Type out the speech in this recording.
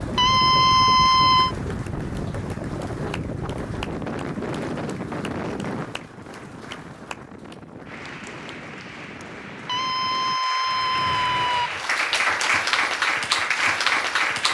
(no speech)